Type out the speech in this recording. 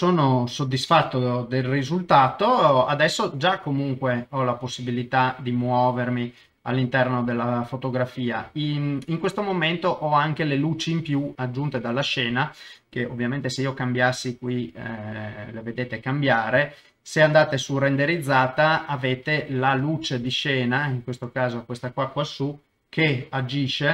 sono soddisfatto del risultato. Adesso già comunque ho la possibilità di muovermi all'interno della fotografia. In questo momento ho anche le luci in più aggiunte dalla scena, che ovviamente se io cambiassi qui le vedete cambiare. Se andate su renderizzata avete la luce di scena, in questo caso questa qua quassù, che agisce